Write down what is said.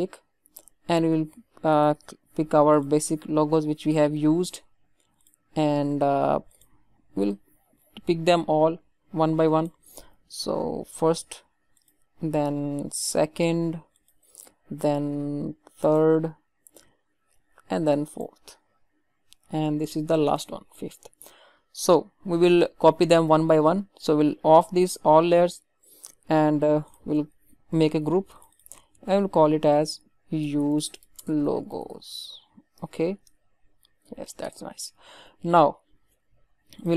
and we will pick our basic logos which we have used, and we'll pick them all one by one. So first, then second, then third, and then fourth, and this is the last one, fifth. So we will copy them one by one. So we'll off these all layers, and we'll make a group and we'll call it as used logos. Okay, yes, that's nice. Now